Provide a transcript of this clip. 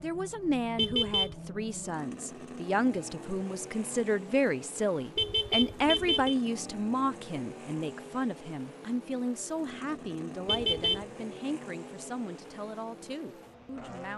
There was a man who had 3 sons, the youngest of whom was considered very silly, and everybody used to mock him and make fun of him. I'm feeling so happy and delighted, and I've been hankering for someone to tell it all to.